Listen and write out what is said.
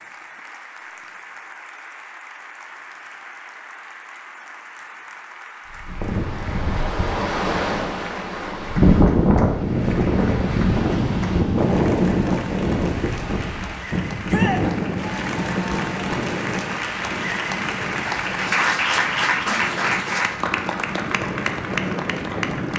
(no speech)